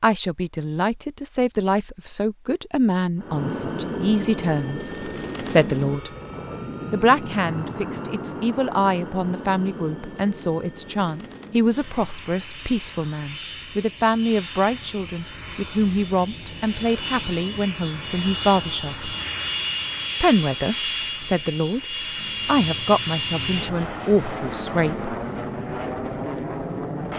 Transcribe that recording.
I shall be delighted to save the life of so good a man on such easy terms," said the Lord. The Black Hand fixed its evil eye upon the family group and saw its chance. He was a prosperous, peaceful man, with a family of bright children with whom he romped and played happily when home from his barber shop. "Penwether," said the Lord, "I have got myself into an awful scrape."